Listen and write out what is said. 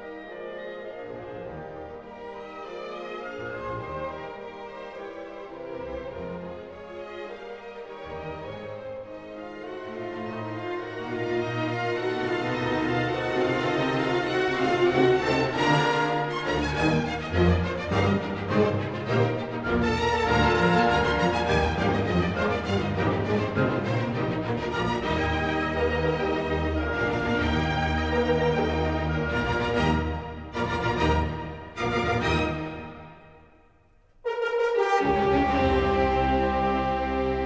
(no speech)